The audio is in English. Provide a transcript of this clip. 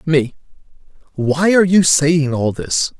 Me. Why are you saying all this?